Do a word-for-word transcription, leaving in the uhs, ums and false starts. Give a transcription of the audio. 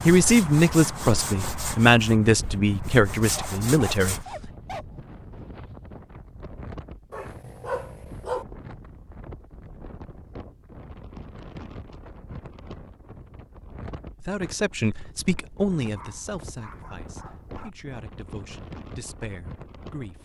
He received Nicholas Crosby, imagining this to be characteristically military. Without exception, speak only of the self-sacrifice, patriotic devotion, despair, grief,